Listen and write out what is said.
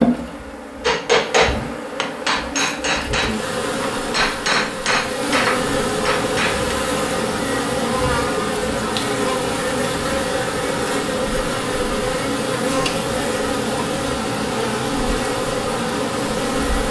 (no speech)